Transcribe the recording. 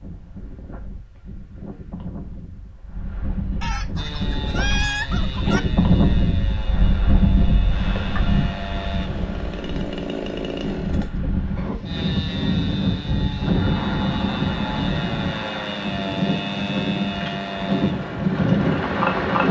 (no speech)